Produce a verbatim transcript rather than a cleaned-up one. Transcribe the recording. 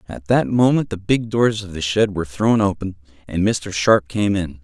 At that moment, the big doors of the shed were thrown open, and Mister Sharp came in.